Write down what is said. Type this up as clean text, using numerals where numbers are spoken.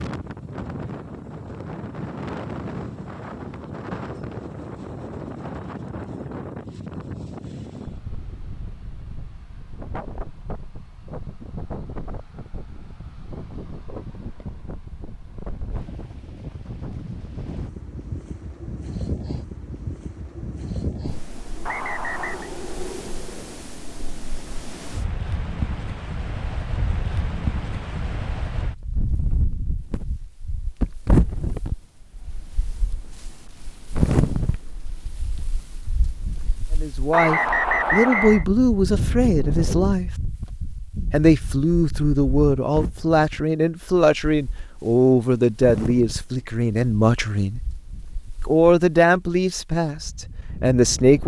His wife, Little Boy Blue, was afraid of his life. And they flew through the wood, all flattering and fluttering, over the dead leaves flickering and muttering. O'er the damp leaves passed, and the snake